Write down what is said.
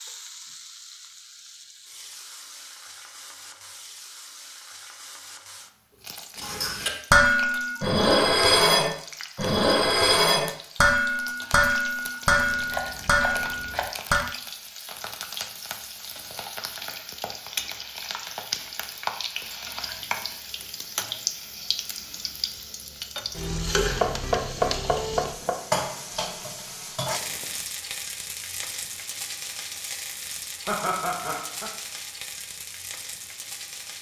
(no speech)